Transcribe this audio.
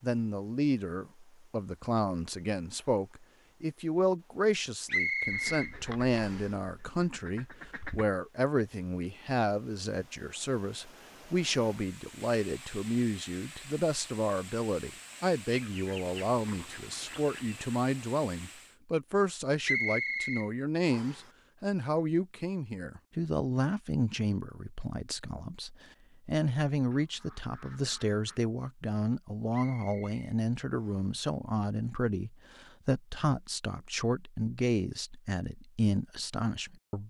Then the leader of the clowns again spoke. "If you will graciously consent to land in our country, where everything we have is at your service, we shall be delighted to amuse you to the best of our ability. I beg you will allow me to escort you to my dwelling, but first I should like to know your names and how you came here." "To the laughing chamber," replied Scollops. And having reached the top of the stairs, they walked down a long hallway and entered a room so odd and pretty that Tot stopped short and gazed at it in astonishment. For